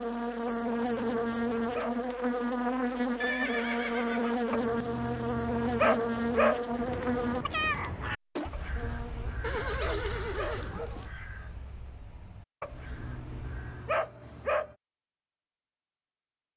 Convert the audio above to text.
(no speech)